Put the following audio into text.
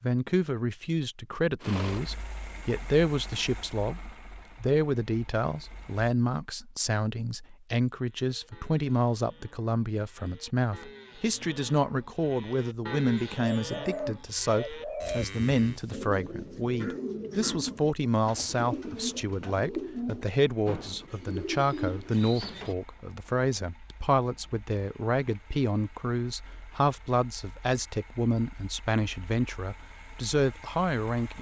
Vancouver refused to credit the news, yet there was the ship's log. There were the details, landmarks, soundings, anchorages for 20 miles up the Columbia from its mouth. History does not record whether the women became as addicted to soap as the men to the fragrant weed. This was 40 miles south of Stewart Lake, at the headwaters of the Nechako, the North Fork of the Fraser. Pilots with their ragged peon crews, half-bloods of Aztec woman and Spanish adventurer, deserve higher rank